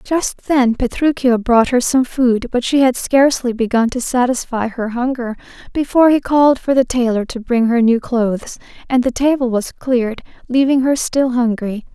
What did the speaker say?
Just then Petruchio brought her some food, but she had scarcely begun to satisfy her hunger before he called for the tailor to bring her new clothes, and the table was cleared, leaving her still hungry.